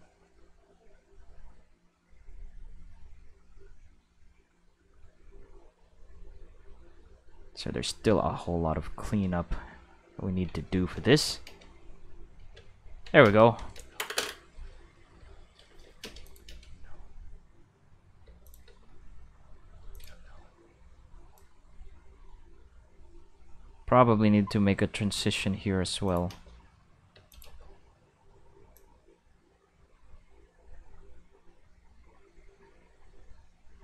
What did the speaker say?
So there's still a whole lot of cleanup that we need to do for this. There we go. Probably need to make a transition here as well.